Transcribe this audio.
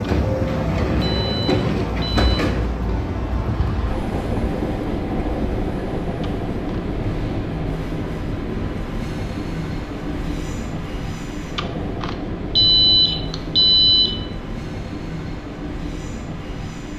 (no speech)